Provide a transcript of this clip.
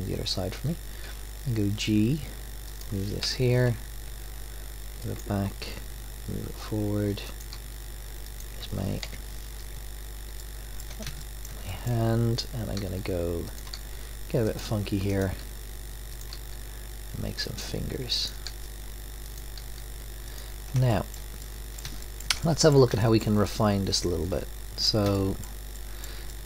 the other side for me. And go G, move this here, move it back, move it forward. Here's my hand, and I'm going to go get a bit funky here and make some fingers. Now, let's have a look at how we can refine this a little bit. So